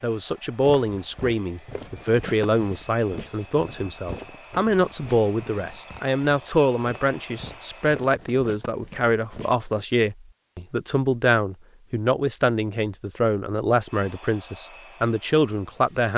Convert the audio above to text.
There was such a bawling and screaming, the fir tree alone was silent, and he thought to himself, am I not to bawl with the rest? I am now tall, and my branches spread like the others that were carried off last year, that tumbled down, who notwithstanding came to the throne, and at last married the princess. And the children clapped their hands